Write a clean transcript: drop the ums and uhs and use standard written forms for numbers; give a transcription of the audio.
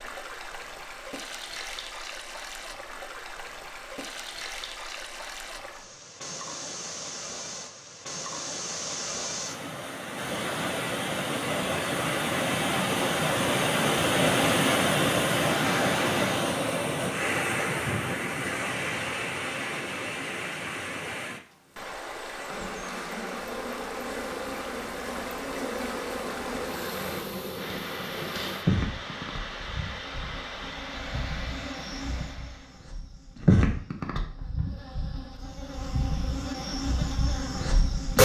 (no speech)